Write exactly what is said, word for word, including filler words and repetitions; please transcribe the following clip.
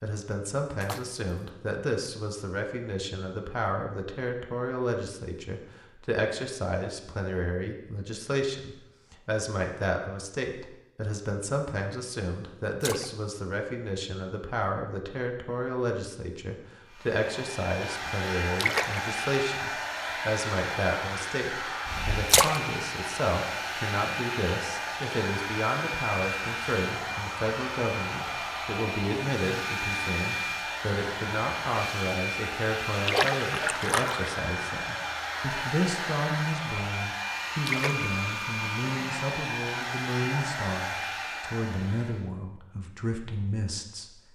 It has been sometimes assumed that this was the recognition of the power of the territorial legislature to exercise plenary legislation, as might that of a state. It has been sometimes assumed that this was the recognition of the power of the territorial legislature to exercise plenary legislation, as might that of a state. And if Congress itself cannot do this, if it is beyond the powers conferred on the federal government, it will be admitted and presumed that it could not authorize a territorial government to exercise them. With this thought in his brain, he rode down from the luminous upper world of the marine star toward the netherworld of drifting mists